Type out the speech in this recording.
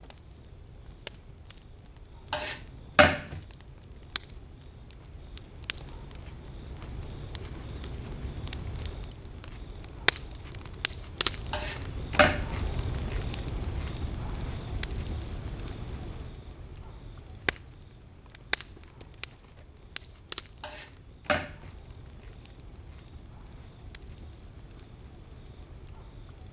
(no speech)